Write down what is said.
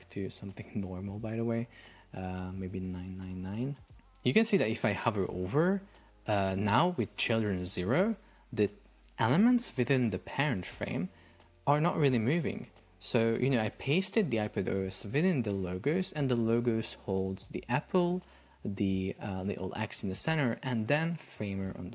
to something normal, by the way, maybe 999. You can see that if I hover over, now with children 0, the elements within the parent frame are not really moving. So, you know, I pasted the iPadOS within the logos, and the logos holds the apple, the little X in the center, and then Framer on the